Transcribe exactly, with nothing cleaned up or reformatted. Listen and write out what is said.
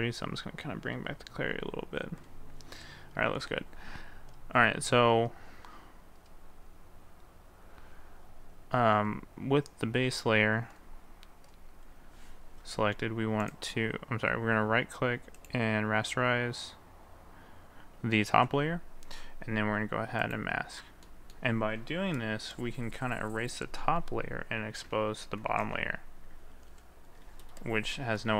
So I'm just going to kind of bring back the clarity a little bit. All right, looks good. All right, so um, with the base layer selected, we want to, I'm sorry, we're going to right click and rasterize the top layer, and then we're going to go ahead and mask. And by doing this, we can kind of erase the top layer and expose the bottom layer, which has no